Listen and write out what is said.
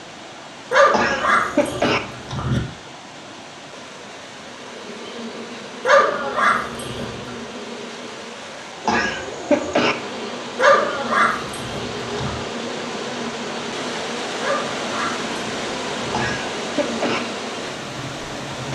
(no speech)